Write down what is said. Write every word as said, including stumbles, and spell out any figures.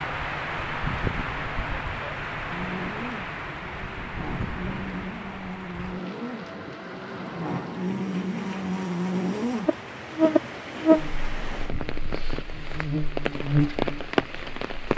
(no speech)